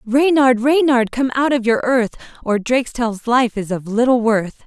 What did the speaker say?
Reynard, Reynard, come out of your earth, or Drakestail's life is of little worth.